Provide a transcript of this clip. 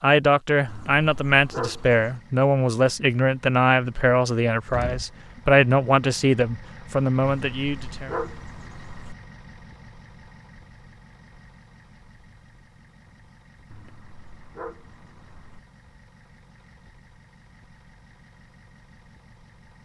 Aye, Doctor, I am not the man to despair. No one was less ignorant than I of the perils of the enterprise, but I did not want to see them from the moment that you determined.